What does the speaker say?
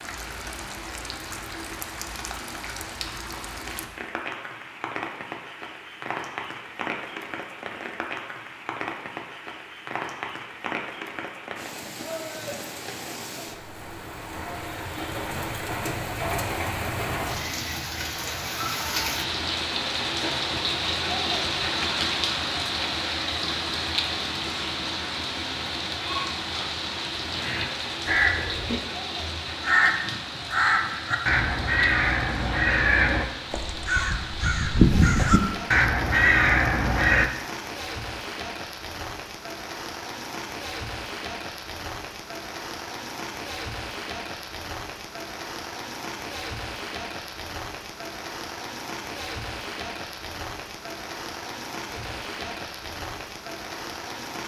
(no speech)